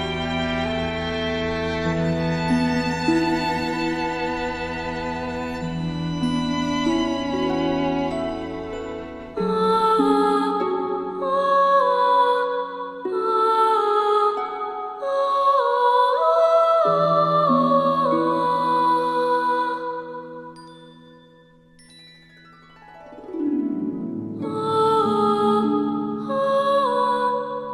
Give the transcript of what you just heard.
(no speech)